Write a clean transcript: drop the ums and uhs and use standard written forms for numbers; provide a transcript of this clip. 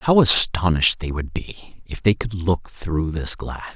How astonished they would be if they could look through this glass.